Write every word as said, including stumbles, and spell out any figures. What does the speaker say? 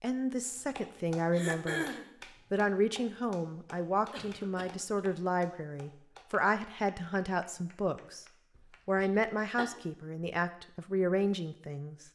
And the second thing I remembered, that on reaching home, I walked into my disordered library, for I had had to hunt out some books, where I met my housekeeper in the act of rearranging things.